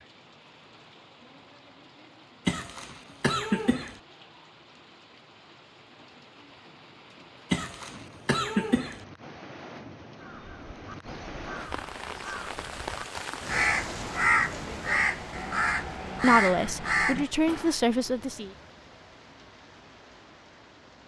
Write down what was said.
Nautilus would return to the surface of the sea.